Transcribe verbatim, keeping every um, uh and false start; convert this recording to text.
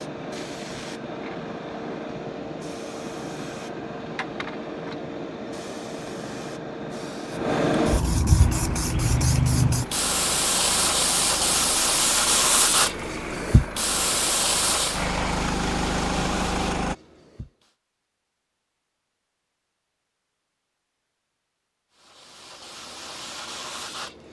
(no speech)